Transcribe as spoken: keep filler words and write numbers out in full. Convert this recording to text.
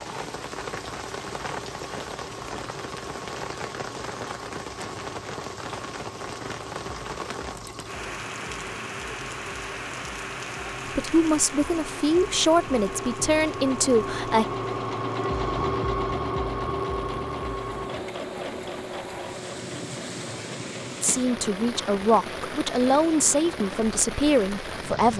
But we must within a few short minutes be turned into a... seemed to reach a rock which alone saved me from disappearing forever.